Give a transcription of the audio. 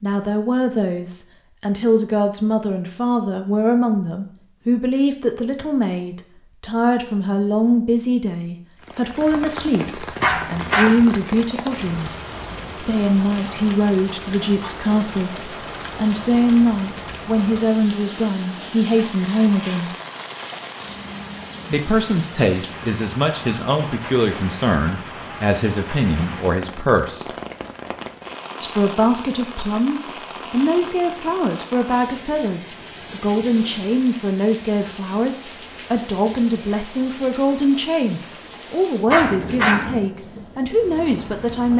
Now there were those, and Hildegard's mother and father were among them, who believed that the little maid, tired from her long busy day, had fallen asleep and dreamed a beautiful dream. Day and night he rode to the Duke's castle, and day and night, when his errand was done, he hastened home again. A person's taste is as much his own peculiar concern as his opinion or his purse. For a basket of plums, a nosegay of flowers for a bag of feathers, a golden chain for a nosegay of flowers, a dog and a blessing for a golden chain. All the world is give and take, and who knows but that I may